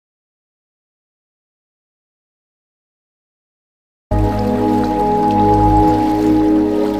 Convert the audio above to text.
(no speech)